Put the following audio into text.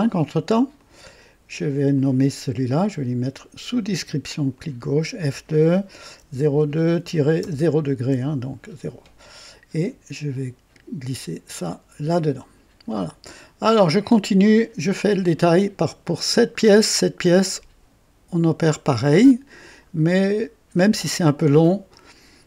Entre-temps, je vais nommer celui-là, je vais lui mettre sous description, clic gauche, F2, 02-0 degré, hein, donc 0. Et je vais glisser ça là-dedans. Voilà. Alors, je continue, je fais le détail pour cette pièce, on opère pareil, mais même si c'est un peu long,